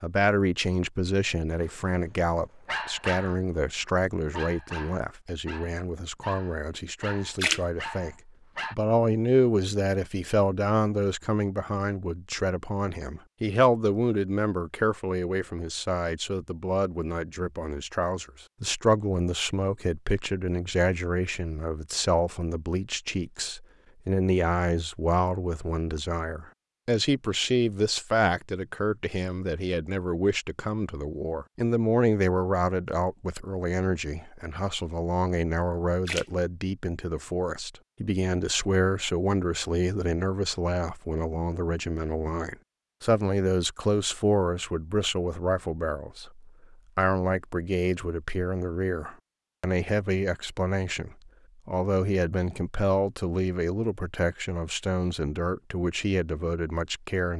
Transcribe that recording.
a battery changed position at a frantic gallop, scattering the stragglers right and left. As he ran with his comrades, he strenuously tried to think. But all he knew was that if he fell down, those coming behind would tread upon him. He held the wounded member carefully away from his side so that the blood would not drip on his trousers. The struggle in the smoke had pictured an exaggeration of itself on the bleached cheeks and in the eyes wild with one desire. As he perceived this fact, it occurred to him that he had never wished to come to the war. In the morning they were routed out with early energy and hustled along a narrow road that led deep into the forest. He began to swear so wondrously that a nervous laugh went along the regimental line. Suddenly those close forests would bristle with rifle barrels. Iron-like brigades would appear in the rear, and a heavy explanation. Although he had been compelled to leave a little protection of stones and dirt to which he had devoted much care